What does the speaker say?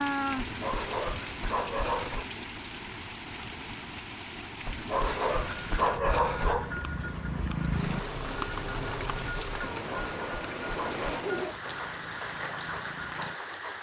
(no speech)